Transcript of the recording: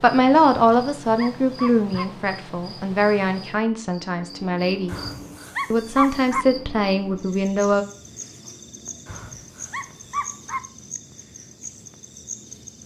But my lord all of a sudden grew gloomy and fretful, and very unkind sometimes to my lady. He would sometimes sit playing with the window of